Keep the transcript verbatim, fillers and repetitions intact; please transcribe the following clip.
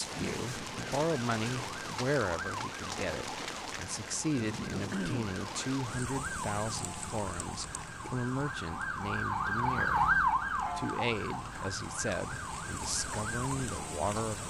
you, borrowed money wherever he could get it, and succeeded in obtaining two hundred thousand florins from a merchant named Demir, to aid, as he said, in discovering the water of